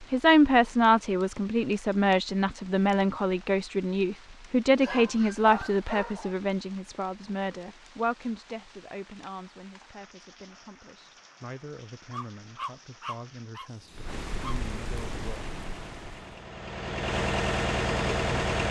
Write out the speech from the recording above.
His own personality was completely submerged in that of the melancholy, ghost-ridden youth, who, dedicating his life to the purpose of avenging his father's murder, welcomed death with open arms when his purpose had been accomplished. Neither of the cameramen caught the fog in their chest, but in the middle of the roll.